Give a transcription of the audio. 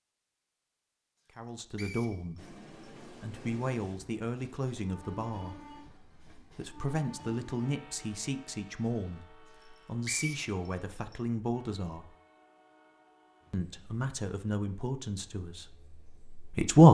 Carols to the dawn, and bewails the early closing of the bar, that prevents the little nips he seeks each morn, on the seashore where the fatling boulders are. And a matter of no importance to us. It was